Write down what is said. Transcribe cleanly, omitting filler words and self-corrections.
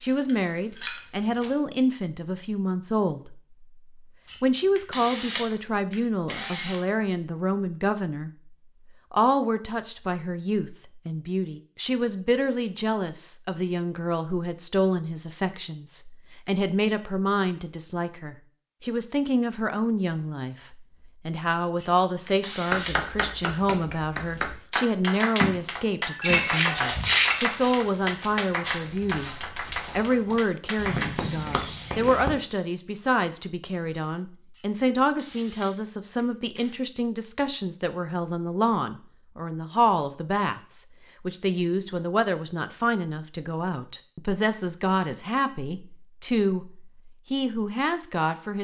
She was married, and had a little infant of a few months old. When she was called before the tribunal of Hilarion the Roman governor, all were touched by her youth and beauty. She was bitterly jealous of the young girl who had stolen his affections, and had made up her mind to dislike her. She was thinking of her own young life, and how, with all the safeguards of a Christian home about her, she had narrowly escaped a great danger. His soul was on fire with her beauty. Every word carried him to God. There were other studies besides to be carried on, and St. Augustine tells us of some of the interesting discussions that were held on the lawn or in the hall of the baths, which they used when the weather was not fine enough to go out. Possesses God is happy. 2. He who has God for his